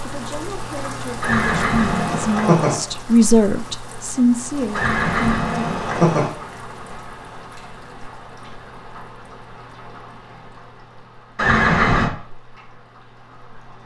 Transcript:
The general character condition is modest, reserved, sincere, and deep.